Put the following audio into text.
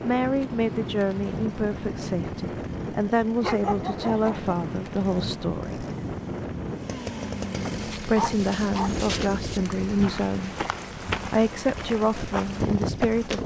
Mary made the journey in perfect safety, and then was able to tell her father the whole story. Pressing the hand of Glastonbury in his own, "I accept your offer in the spirit of